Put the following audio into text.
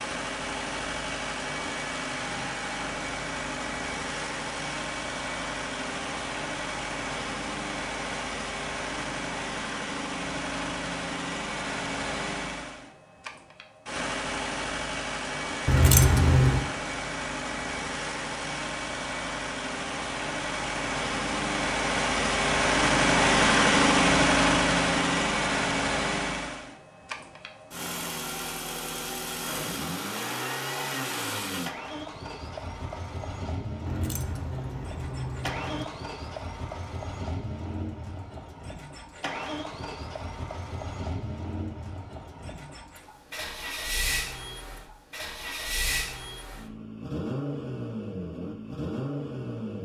(no speech)